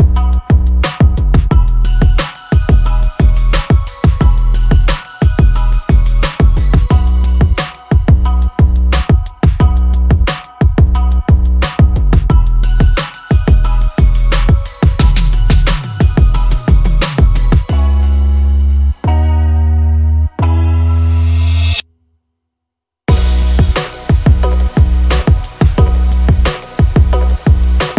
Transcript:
(no speech)